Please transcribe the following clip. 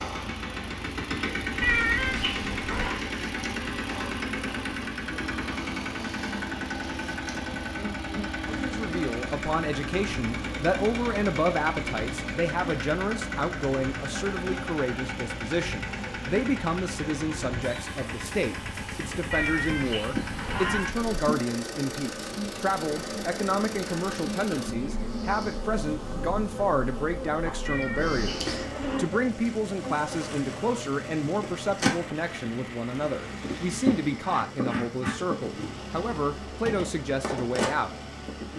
Upon education, that over and above appetites, they have a generous, outgoing, assertively courageous disposition. They become the citizen subjects of the state, its defenders in war, its internal guardians in peace. Travel, economic and commercial tendencies have at present gone far to break down external barriers, to bring peoples and classes into closer and more perceptible connection with one another. We seem to be caught in a hopeless circle. However, Plato suggested a way out.